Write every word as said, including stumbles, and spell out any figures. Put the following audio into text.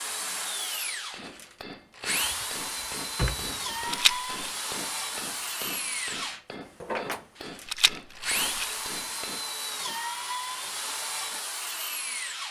(no speech)